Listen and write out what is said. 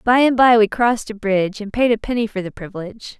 By and by we crossed a bridge and paid a penny for the privilege.